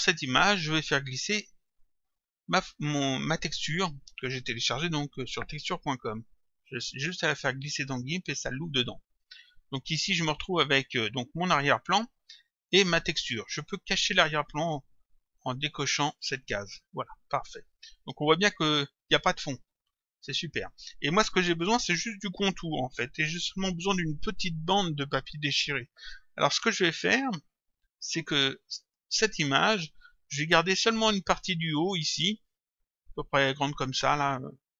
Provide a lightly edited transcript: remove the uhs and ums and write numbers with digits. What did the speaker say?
cette image, je vais faire glisser ma texture que j'ai téléchargée donc sur texture.com. J'ai juste à la faire glisser dans GIMP et ça l'ouvre dedans. Donc ici je me retrouve avec donc mon arrière-plan et ma texture. Je peux cacher l'arrière-plan en décochant cette case. Voilà, parfait. Donc on voit bien qu'il n'y a pas de fond. C'est super. Et moi ce que j'ai besoin c'est juste du contour en fait. Et j'ai seulement besoin d'une petite bande de papier déchiré. Alors ce que je vais faire, c'est que cette image, je vais garder seulement une partie du haut ici, à peu près grande comme ça, là,